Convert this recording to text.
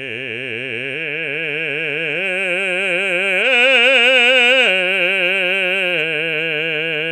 (no speech)